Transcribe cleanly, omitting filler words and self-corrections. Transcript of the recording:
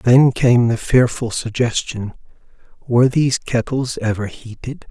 Then came the fearful suggestion, were these kettles ever heated?